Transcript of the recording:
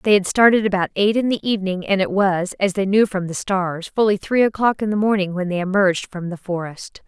They had started about 8 in the evening, and it was, as they knew from the stars, fully 3 o'clock in the morning when they emerged from the forest.